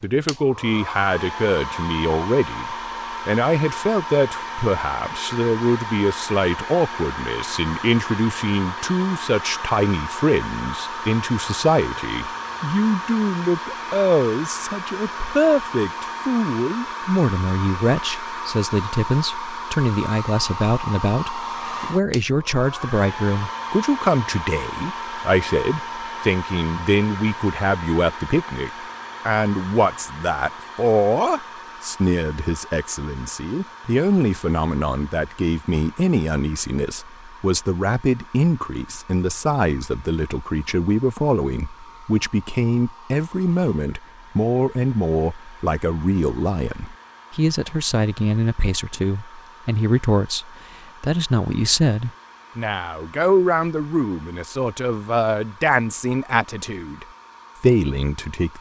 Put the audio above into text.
The difficulty had occurred to me already, and I had felt that perhaps there would be a slight awkwardness in introducing two such tiny friends into society. "You do look, such a perfect fool." "Mortimer, you wretch," says Lady Tippins, turning the eyeglass about and about. "Where is your charge the bridegroom?" "Could you come today?" I said, thinking then we could have you at the picnic. "And what's that for?" sneered His Excellency. The only phenomenon that gave me any uneasiness was the rapid increase in the size of the little creature we were following, which became every moment more and more like a real lion. He is at her side again in a pace or two, and he retorts, "That is not what you said." "Now go round the room in a sort of dancing attitude." Failing to take